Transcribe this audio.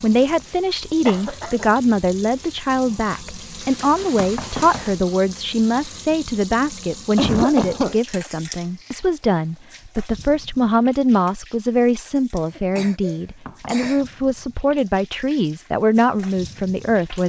When they had finished eating, the godmother led the child back, and on the way taught her the words she must say to the basket when she wanted it to give her something. This was done, but the first Mohammedan mosque was a very simple affair indeed, and the roof was supported by trees that were not removed from the earth where